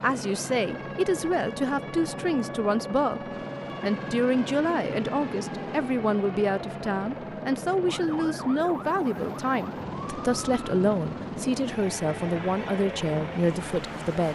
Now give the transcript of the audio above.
As you say, it is well to have 2 strings to one's bow. And during July and August, everyone will be out of town, and so we shall lose no valuable time. Thus left alone, seated herself on the one other chair near the foot of the bed.